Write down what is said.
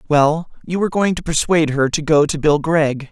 Well, you were going to persuade her to go to Bill Gregg.